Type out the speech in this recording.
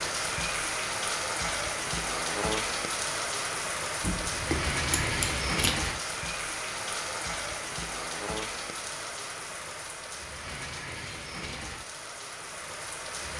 (no speech)